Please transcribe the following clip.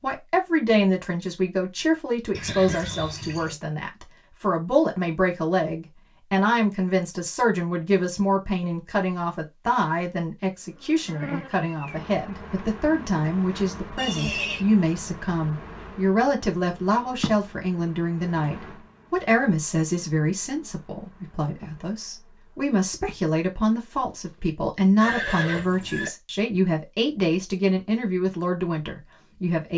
Why, every day in the trenches we go cheerfully to expose ourselves to worse than that. For a bullet may break a leg, and I am convinced a surgeon would give us more pain in cutting off a thigh than an executioner in cutting off a head. But the third time, which is the present, you may succumb. Your relative left La Rochelle for England during the night. What Aramis says is very sensible, replied Athos. We must speculate upon the faults of people and not upon their virtues. You have 8 days to get an interview with Lord de Winter. You have